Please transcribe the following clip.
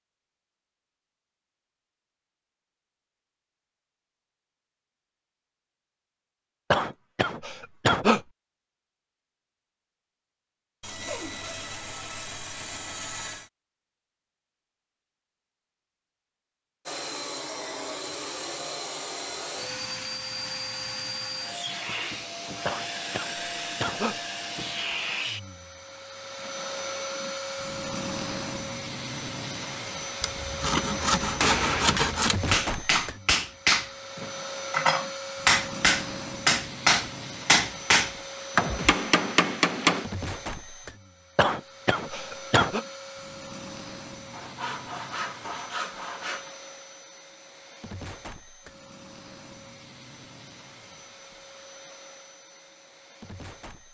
(no speech)